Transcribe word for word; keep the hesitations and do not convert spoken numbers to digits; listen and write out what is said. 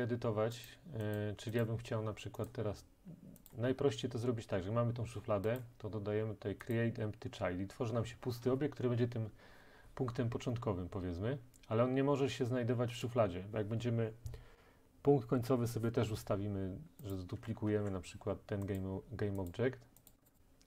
edytować, yy, czyli ja bym chciał na przykład teraz najprościej to zrobić tak, że mamy tą szufladę, to dodajemy tutaj create empty child i tworzy nam się pusty obiekt, który będzie tym punktem początkowym, powiedzmy, ale on nie może się znajdować w szufladzie, bo jak będziemy punkt końcowy sobie też ustawimy, że zduplikujemy na przykład ten game, game object